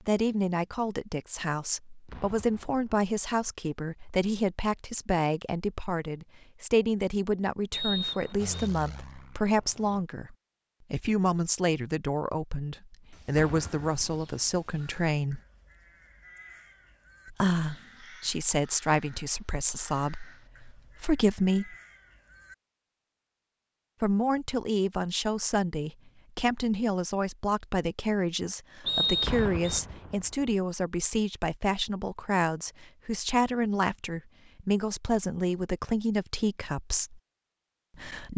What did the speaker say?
That evening I called at Dick's house, but was informed by his housekeeper that he had packed his bag and departed, stating that he would not return for at least a month, perhaps longer. A few moments later the door opened, and there was the rustle of a silken train. "Ah," she said, striving to suppress a sob, "forgive me." From morn till eve on Show Sunday, Campden Hill is always blocked by the carriages of the curious, and studios are besieged by fashionable crowds whose chatter and laughter mingles pleasantly with the clinking of teacups.